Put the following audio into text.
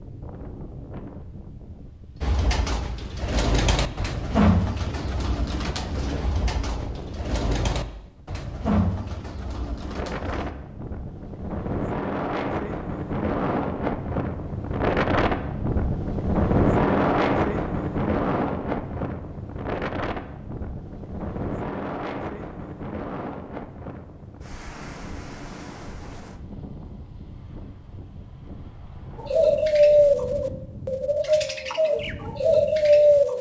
(no speech)